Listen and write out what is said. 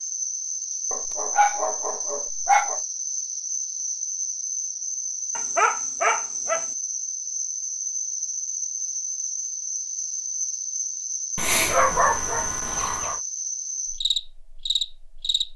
(no speech)